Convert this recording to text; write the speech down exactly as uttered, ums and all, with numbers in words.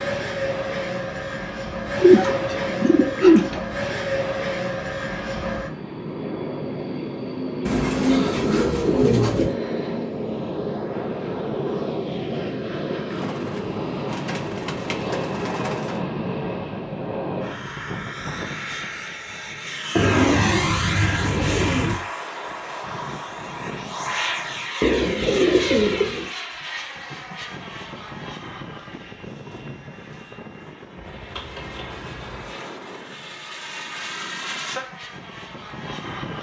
(no speech)